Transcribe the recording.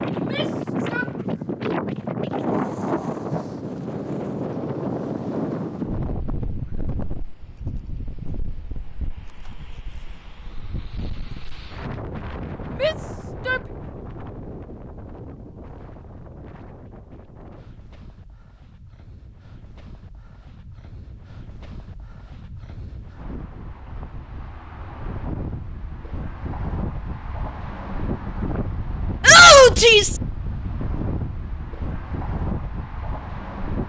Mr. Oh, jeez!